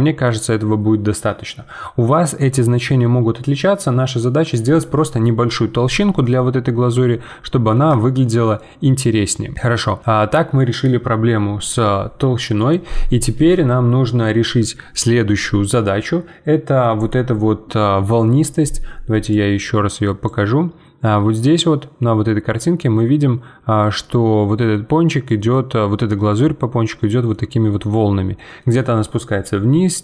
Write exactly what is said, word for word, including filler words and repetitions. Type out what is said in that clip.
Мне кажется, этого будет достаточно. У вас эти значения могут отличаться. Наша задача сделать просто небольшую толщинку для вот этой глазури, чтобы она выглядела интереснее. Хорошо. А так мы решили проблему с толщиной. И теперь нам нужно решить следующую задачу. Это вот эта вот волнистость. Давайте я еще раз ее покажу. А вот здесь вот на вот этой картинке мы видим, что вот этот пончик идет, вот эта глазурь по пончику идет вот такими вот волнами. Где-то она спускается вниз,